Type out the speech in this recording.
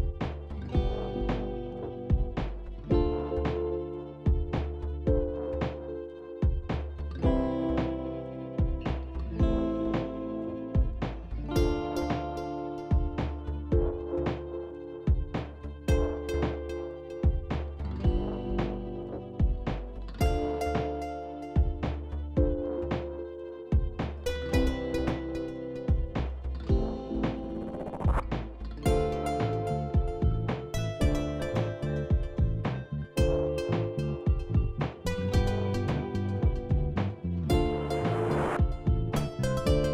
(no speech)